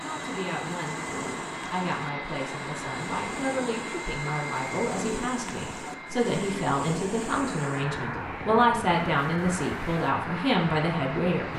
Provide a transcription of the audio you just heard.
Not to be outdone, I got my place in the sun by cleverly tripping my rival as he passed me, so that he fell into the fountain arrangement, while I sat down in the seat pulled out for him by the head waiter.